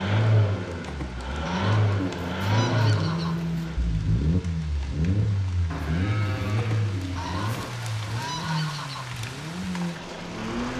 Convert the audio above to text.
(no speech)